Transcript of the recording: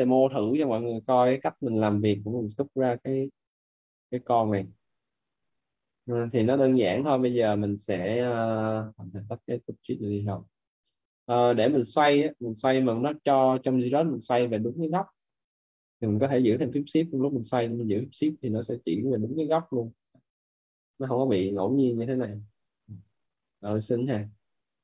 demo thử cho mọi người coi cái cách mình làm việc của mình xuất ra cái con này. Thì nó đơn giản thôi. Bây giờ mình sẽ tắt cái sheet đi rồi. Để mình xoay mà nó cho trong Xerox mình xoay về đúng cái góc thì mình có thể giữ thêm phím shift. Lúc mình xoay mình giữ phím shift thì nó sẽ chỉ về đúng cái góc luôn, nó không có bị ngẫu nhiên như thế này. Rồi xin ha.